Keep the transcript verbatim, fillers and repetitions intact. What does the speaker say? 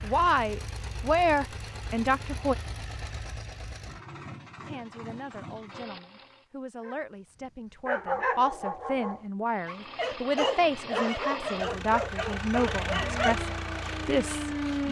Why? Where? And Doctor Hoyle hands with another old gentleman, who was alertly stepping toward them, also thin and wiry, but with a face as impassive as the doctor's was noble and expressive. This